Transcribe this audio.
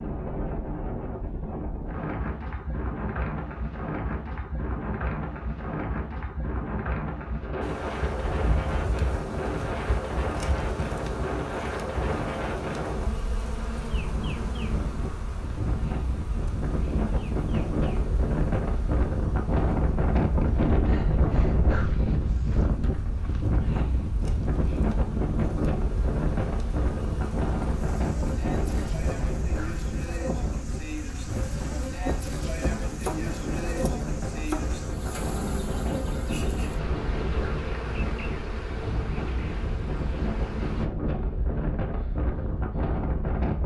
(no speech)